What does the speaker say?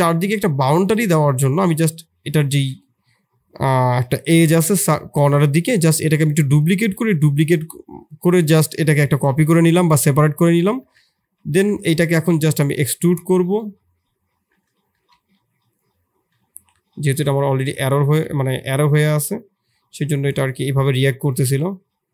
চারদিকে একটা বাউন্ডারি দেওয়ার জন্য আমি জাস্ট এটার যেই একটা এজ আছে কর্নারের দিকে জাস্ট এটাকে আমি একটু ডুপ্লিকেট করে জাস্ট এটাকে একটা কপি করে নিলাম বা সেপারেট করে নিলাম। দেন এইটাকে এখন জাস্ট আমি এক্সট্রুড করব, যেহেতু এটা আমার অলরেডি অ্যারো হয়ে আছে সেই জন্য এটা আর কি এইভাবে রিয়াক্ট করতেছিল।